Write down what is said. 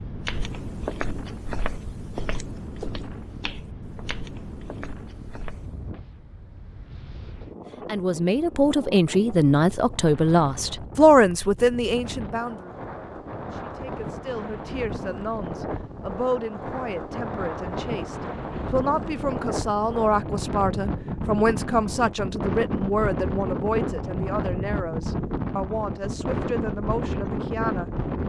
and was made a port of entry the 9th October last. Florence, within the ancient boundary, she taketh still her tierce and nuns, abode in quiet, temperate, and chaste. 'Twill not be from Casal nor Aquasparta, from whence comes such unto the written word that one avoids it and the other narrows. Our want, as swifter than the motion of the Chiana,